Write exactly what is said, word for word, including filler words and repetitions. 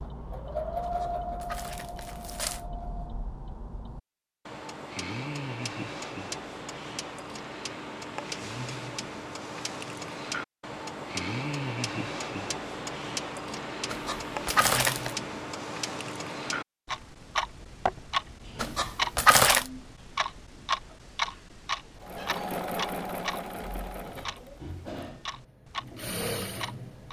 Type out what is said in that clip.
(no speech)